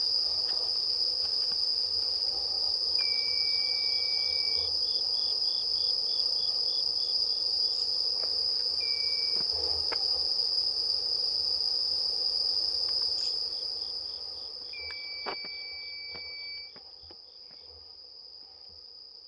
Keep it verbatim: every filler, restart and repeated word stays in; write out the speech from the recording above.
(no speech)